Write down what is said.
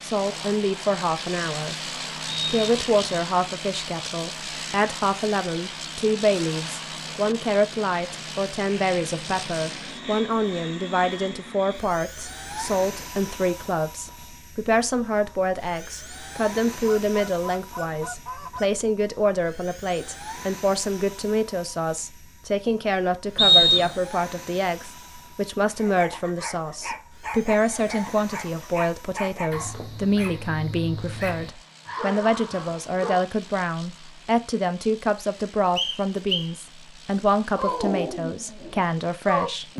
Salt and leave for half an hour. Fill with water half a fish kettle. Add half a lemon, 2 bay leaves, 1 carrot light or 10 berries of pepper, 1 onion divided into 4 parts, salt and 3 cloves. Prepare some hard-boiled eggs. Cut them through the middle lengthwise. Place in good order upon a plate and pour some good tomato sauce, taking care not to cover the upper part of the eggs, which must emerge from the sauce. Prepare a certain quantity of boiled potatoes, the mealy kind being preferred. When the vegetables are a delicate brown, add to them 2 cups of the broth from the beans and 1 cup of tomatoes, canned or fresh.